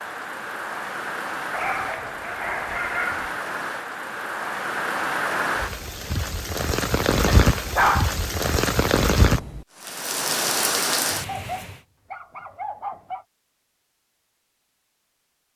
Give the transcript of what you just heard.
(no speech)